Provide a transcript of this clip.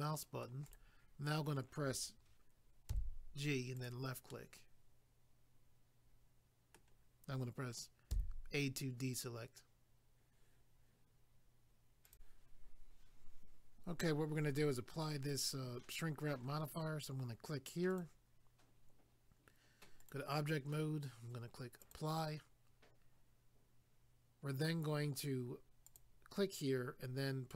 mouse button. Now I'm going to press G and then left click. I'm going to press A to deselect. Okay, what we're going to do is apply this shrink wrap modifier. So I'm going to click here. Go to object mode. I'm going to click apply. We're then going to click here and then